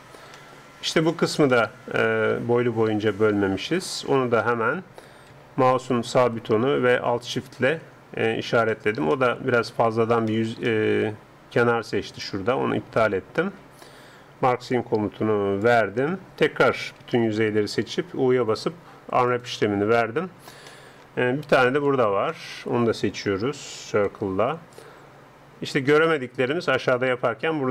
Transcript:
İşte bu kısmı da boylu boyunca bölmemişiz. Onu da hemen mouse'un sağ butonu ve alt shift ile işaretledim. O da biraz fazladan bir kenar seçti şurada. Onu iptal ettim. Mark-Seam komutunu verdim. Tekrar bütün yüzeyleri seçip U'ya basıp Unwrap işlemini verdim. Bir tane de burada var. Onu da seçiyoruz Circle'la. İşte göremediklerimiz aşağıda yaparken burada